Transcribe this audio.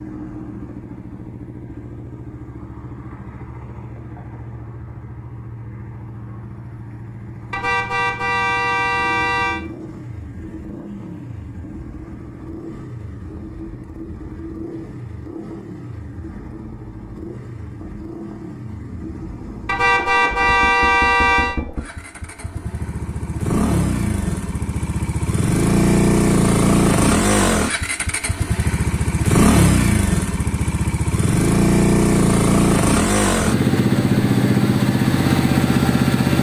(no speech)